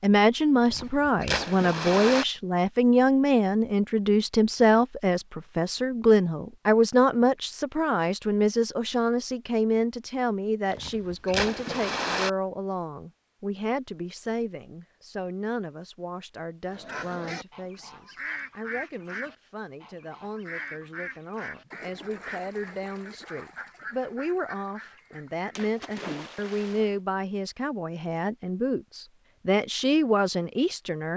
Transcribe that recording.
Imagine my surprise when a boyish, laughing young man introduced himself as Professor Glenholdt. I was not much surprised when Mrs. O'Shaughnessy came in to tell me that she was going to take the girl along. We had to be saving, so none of us washed our dust-grimed faces. I reckon we looked funny to the onlookers looking on as we clattered down the street. But we were off, and that meant a heap, for we knew by his cowboy hat and boots that she was an Easterner